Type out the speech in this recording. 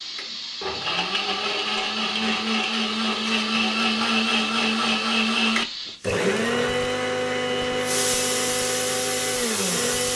(no speech)